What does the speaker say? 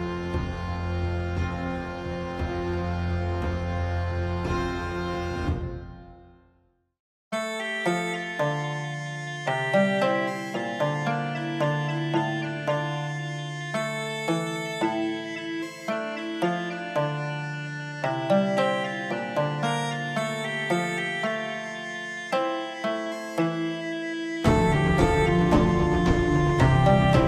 (no speech)